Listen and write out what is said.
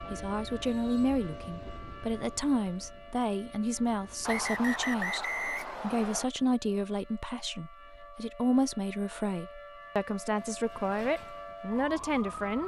His eyes were generally merry-looking, but at times they and his mouth so suddenly changed and gave her such an idea of latent passion that it almost made her afraid. Circumstances require it. I'm not a tender friend.